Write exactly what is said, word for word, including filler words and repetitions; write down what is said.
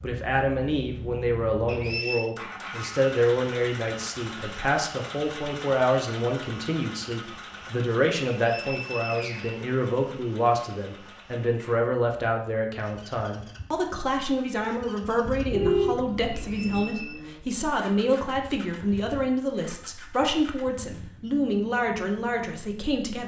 But if Adam and Eve, when they were alone in the world, instead of their ordinary night's sleep, had passed the whole twenty-four hours in one continued sleep, the duration of that twenty-four hours had been irrevocably lost to them, and been forever left out of their account of time. All the clashing of his armor reverberating in the hollow depths of his helmet, he saw the mail-clad figure from the other end of the lists, rushing towards him, looming larger and larger as they came together.